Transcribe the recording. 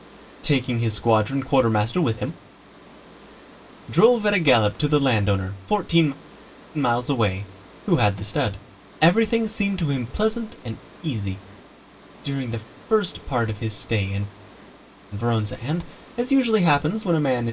taking his squadron quartermaster with him, drove at a gallop to the landowner 14 miles away, who had the stud. Everything seemed to him pleasant and easy during the first part of his stay in Voronezh, and, as usually happens when a man